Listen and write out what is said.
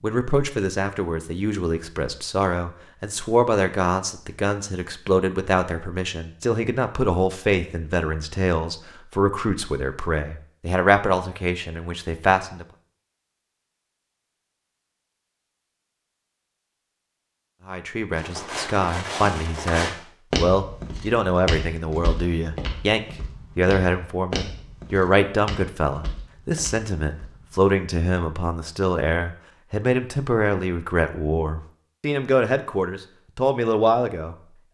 When reproached for this afterwards, they usually expressed sorrow, and swore by their gods that the guns had exploded without their permission. Still, he could not put a whole faith in veterans' tales, for recruits were their prey. They had a rapid altercation in which they fastened upon the high tree branches of the sky. Finally he said, "Well, you don't know everything in the world, do you?" "Yank," the other had informed him, "you're a right dumb good fellow." This sentiment, floating to him upon the still air, had made him temporarily regret war. "Seen him go to headquarters. Told me a little while ago."